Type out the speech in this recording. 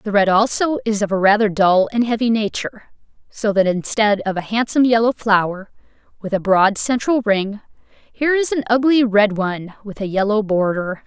The red also is of a rather dull and heavy nature, so that instead of a handsome yellow flower with a broad central ring, here is an ugly red one with a yellow border.